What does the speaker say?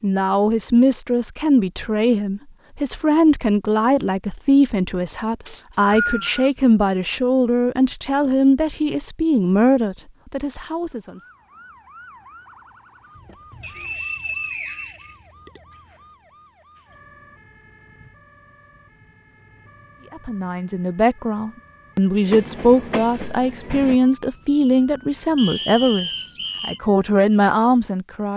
Now his mistress can betray him, his friend can glide like a thief into his hut, I could shake him by the shoulder and tell him that he is being murdered, that his house is on fire. The Apennines in the background. When Brigitte spoke thus, I experienced a feeling that resembled avarice. I caught her in my arms and cried,